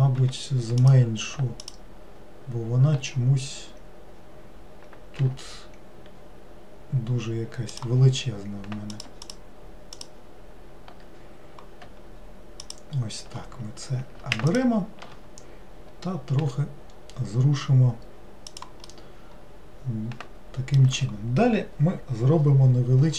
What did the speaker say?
Мабуть, зменшу, бо вона чомусь тут дуже якась величезна в мене. Ось так ми це оберемо та трохи зрушимо таким чином. Далі ми зробимо невеличкий